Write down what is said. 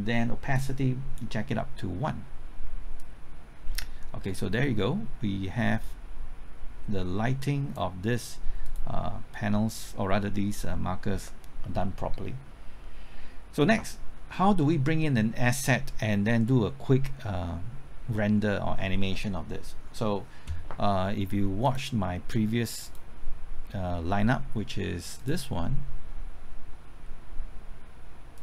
Then opacity, jack it up to 1. Okay, so there you go. We have the lighting of this panels, or rather these markers, done properly. So next, how do we bring in an asset and then do a quick render or animation of this? So if you watched my previous lineup, which is this one,